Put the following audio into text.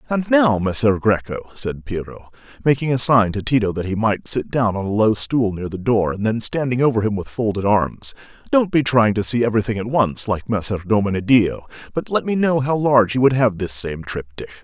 "And now, Messer Greco," said Piero, making a sign to Tito that he might sit down on a low stool near the door, and then standing over him with folded arms, "don't be trying to see everything at once like Messer Domeneddio, but let me know how large you would have this same triptych."